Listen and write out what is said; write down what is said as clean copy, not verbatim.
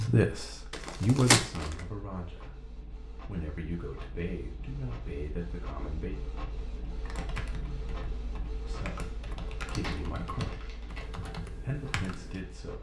This. You are the son of a Raja. Whenever you go to bathe, do not bathe at the common bath. So, give me my crook. And the prince did so.